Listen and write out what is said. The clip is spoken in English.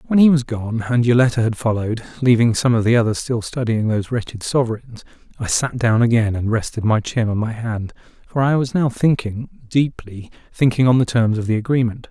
When he was gone, and Yoletta had followed, leaving some of the others still studying those wretched sovereigns, I sat down again and rested my chin on my hand, for I was now thinking, deeply thinking on the terms of the agreement.